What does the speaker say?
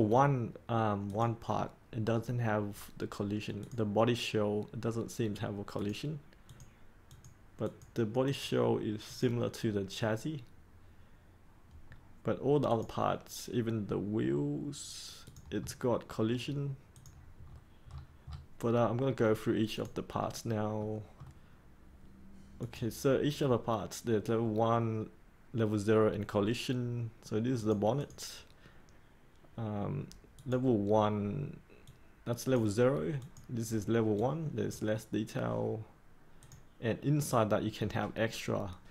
One part, it doesn't have the collision. The body shell, it doesn't seem to have a collision, but the body shell is similar to the chassis. But all the other parts, even the wheels, it's got collision. But I'm gonna go through each of the parts now. Okay, so each of the parts, there's level 1, level 0 in collision. So this is the bonnet. Level 1, that's level 0. This is level 1, there's less detail. And inside that you can have extra.